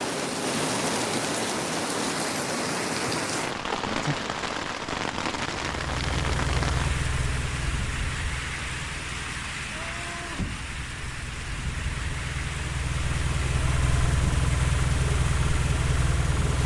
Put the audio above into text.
(no speech)